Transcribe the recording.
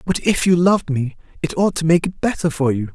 But if you loved me, it ought to make it better for you.